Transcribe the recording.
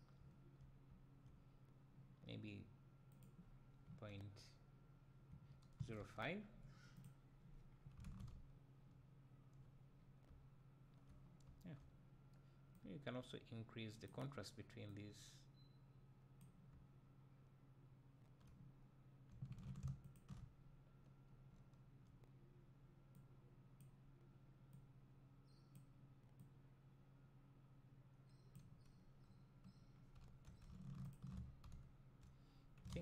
maybe 0.05. Yeah, you can also increase the contrast between these.